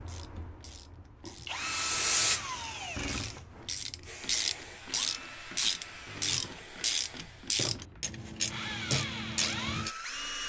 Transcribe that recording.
(no speech)